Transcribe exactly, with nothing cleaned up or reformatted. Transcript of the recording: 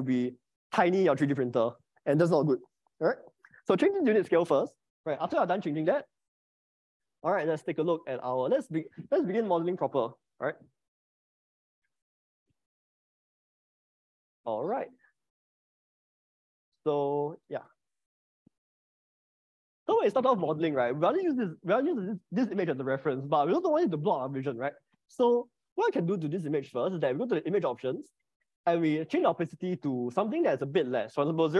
be tiny your three D printer, and that's not good. All right. So changing unit scale first. Right. After I've done changing that, all right, let's take a look at our. Let's be let's begin modeling proper. All right. All right. So yeah. So when we start off modeling, right, we only use this, we only use this, this image as a reference, but we also want it to block our vision, right? So what I can do to this image first is that we go to the image options and we change the opacity to something that's a bit less. For example, zero